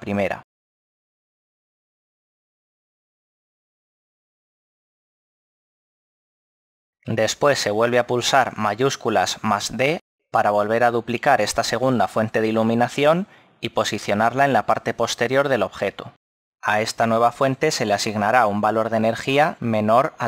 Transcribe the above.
primera. Después se vuelve a pulsar mayúsculas más D para volver a duplicar esta segunda fuente de iluminación y posicionarla en la parte posterior del objeto. A esta nueva fuente se le asignará un valor de energía menor al